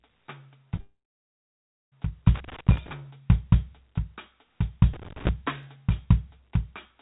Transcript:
(no speech)